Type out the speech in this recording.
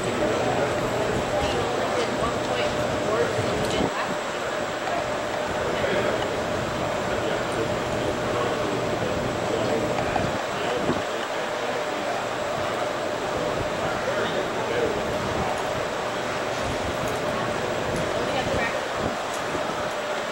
(no speech)